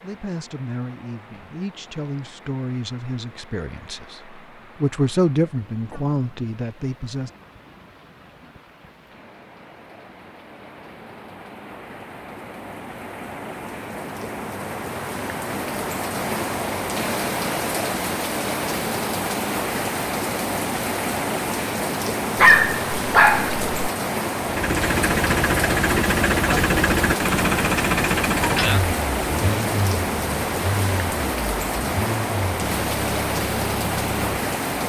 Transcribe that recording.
They passed a merry evening, each telling stories of his experiences, which were so different in quality that they possessed